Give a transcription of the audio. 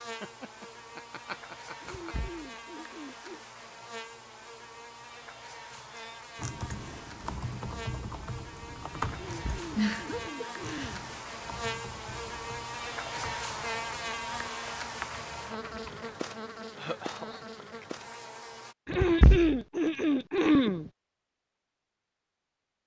(no speech)